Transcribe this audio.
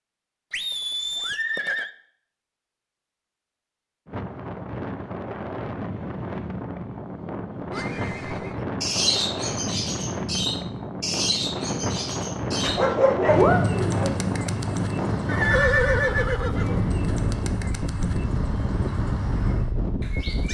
(no speech)